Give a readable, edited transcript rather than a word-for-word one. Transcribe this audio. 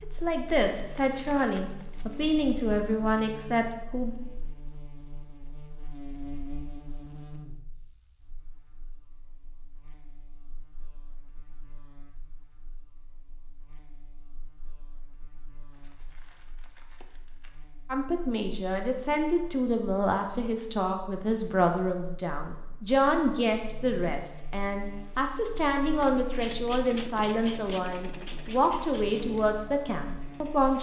"It's like this," said Charlie, appealing to everyone except Trumpet Major, and descended to the mill after his talk with his brother on the down. John guessed the rest, and, after standing on the threshold in silence a while, walked away towards the camp.